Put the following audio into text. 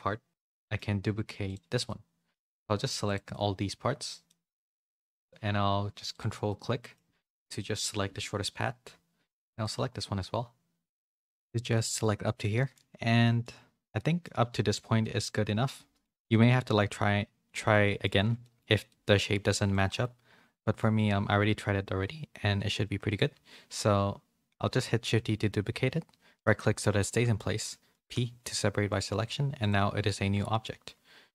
part, I can duplicate this one. I'll just select all these parts and I'll just control click to just select the shortest path. And I'll select this one as well. To just select up to here. And I think up to this point is good enough. You may have to like try again if the shape doesn't match up. But for me, I already tried it already and it should be pretty good. So I'll just hit Shift D to duplicate it. Right click so that it stays in place. P to separate by selection. And now it is a new object.